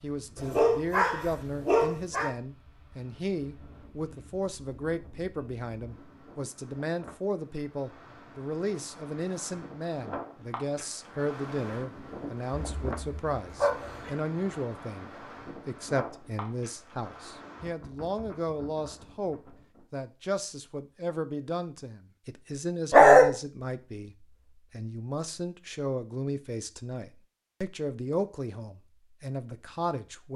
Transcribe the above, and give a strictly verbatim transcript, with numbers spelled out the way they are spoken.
He was to beard the governor in his den, and he, with the force of a great paper behind him, was to demand for the people the release of an innocent man. The guests heard the dinner announced with surprise, an unusual thing, except in this house. He had long ago lost hope that justice would ever be done to him. It isn't as bad as it might be, and you mustn't show a gloomy face tonight. Picture of the Oakley home and of the cottage